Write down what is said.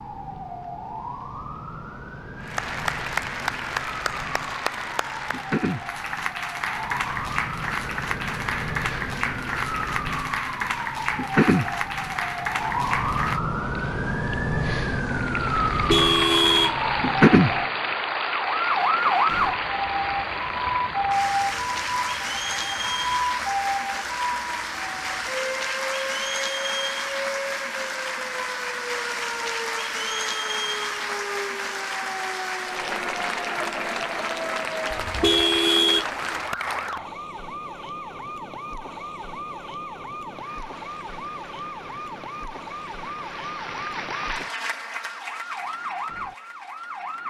(no speech)